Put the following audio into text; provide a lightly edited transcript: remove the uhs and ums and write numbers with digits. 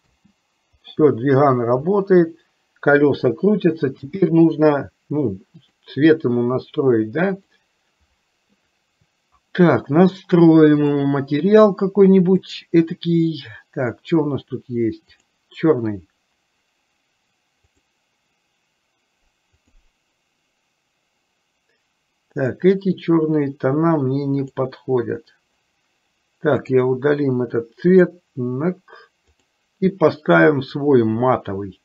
Все, двиган работает, колеса крутятся. Теперь нужно, цвет ему настроить, да? Так, настроим ему материал какой-нибудь этакий. Так, что у нас тут есть? Черный. Так, эти черные тона мне не подходят. Так, я удалим этот цвет и поставим свой матовый.